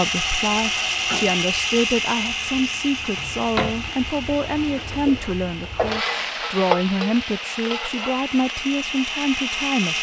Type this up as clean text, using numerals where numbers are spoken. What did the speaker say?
reply, she understood that I had some secret sorrow, and forbore any attempt to learn the cause. Drawing her handkerchief, she dried my tears from time to time as